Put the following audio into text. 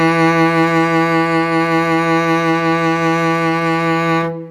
(no speech)